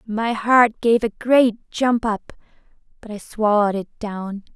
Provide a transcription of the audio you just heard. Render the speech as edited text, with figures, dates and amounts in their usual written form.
My heart gave a great jump up, but I swallowed it down.